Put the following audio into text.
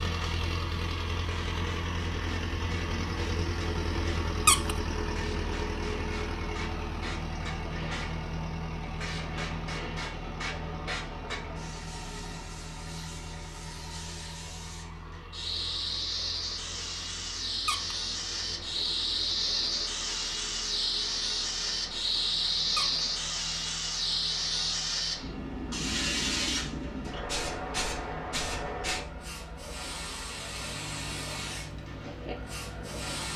(no speech)